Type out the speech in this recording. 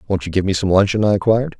Won't you give me some luncheon I acquired?